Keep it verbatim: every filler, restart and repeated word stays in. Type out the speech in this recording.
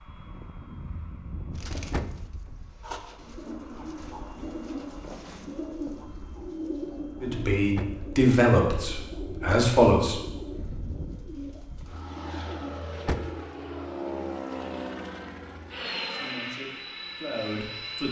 Would be developed as follows. Semantic cloud.